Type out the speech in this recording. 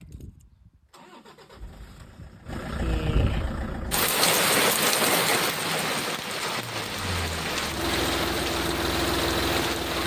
(no speech)